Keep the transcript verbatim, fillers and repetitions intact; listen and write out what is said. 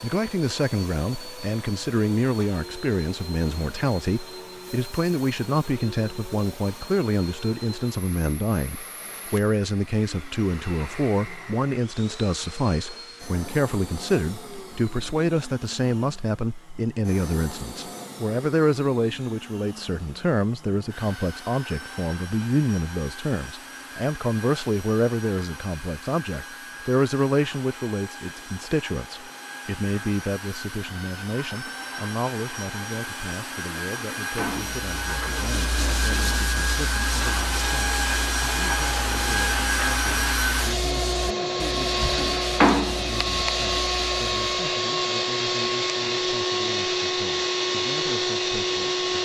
Neglecting the second ground, and considering merely our experience of man's mortality, it is plain that we should not be content with one quite clearly understood instance of a man dying, whereas in the case of two and two or four, one instance does suffice, when carefully considered, to persuade us that the same must happen in any other instance. Wherever there is a relation which relates certain terms, there is a complex object formed of the union of those terms, and conversely, wherever there is a complex object, there is a relation which relates its constituents. It may be that with sufficient imagination, a novelist might invent a task for the world that would perfectly fit on